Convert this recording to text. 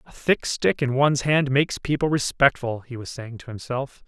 "A thick stick in one's hand makes people respectful," he was saying to himself.